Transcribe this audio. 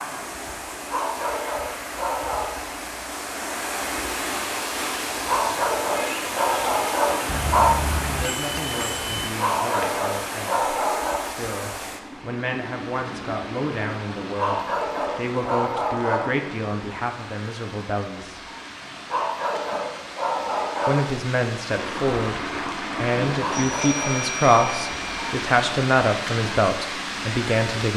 When men have once got low down in the world, they will go through a great deal on behalf of their miserable bellies. One of his men stepped forward, and, a few feet from his cross, detached a mattock from his belt, and began to dig